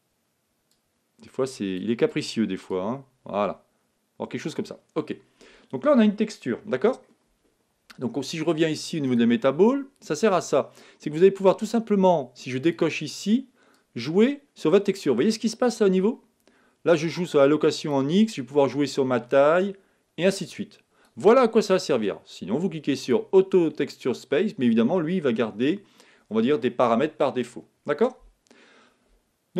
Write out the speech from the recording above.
Des fois, il est capricieux, des fois. Hein. Voilà. Alors, quelque chose comme ça. OK. Donc là, on a une texture. D'accord? Donc, si je reviens ici au niveau des métaballs, ça sert à ça. C'est que vous allez pouvoir tout simplement, si je décoche ici, jouer sur votre texture. Vous voyez ce qui se passe là au niveau? Là, je joue sur la location en X. Je vais pouvoir jouer sur ma taille et ainsi de suite. Voilà à quoi ça va servir. Sinon, vous cliquez sur Auto Texture Space, mais évidemment, lui, il va garder, on va dire, des paramètres par défaut. D'accord?